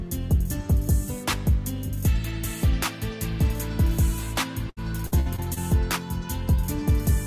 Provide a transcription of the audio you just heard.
(no speech)